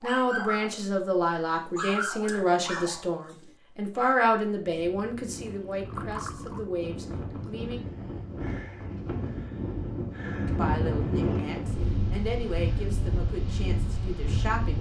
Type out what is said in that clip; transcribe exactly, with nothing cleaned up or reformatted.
Now the branches of the lilac were dancing in the rush of the storm, and far out in the bay one could see the white crests of the waves gleaming. Buy little knickknacks, and anyway it gives them a good chance to do their shopping